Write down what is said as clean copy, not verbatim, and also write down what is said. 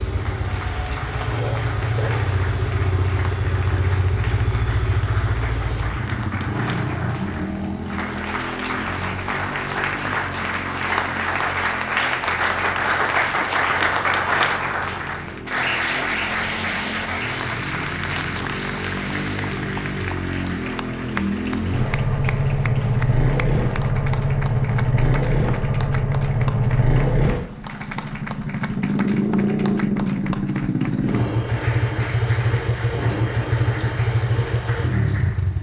(no speech)